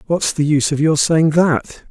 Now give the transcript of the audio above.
What's the use of your saying that?